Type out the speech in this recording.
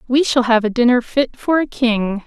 We shall have a dinner fit for a king.